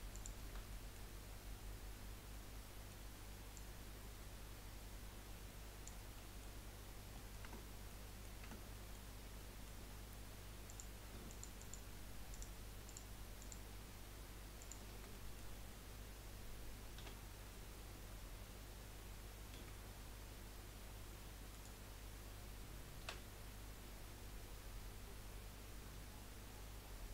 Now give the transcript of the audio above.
(no speech)